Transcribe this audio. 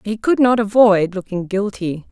He could not avoid looking guilty.